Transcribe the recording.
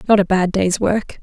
Not a bad day's work.